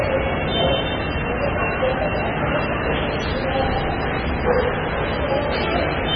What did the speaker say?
(no speech)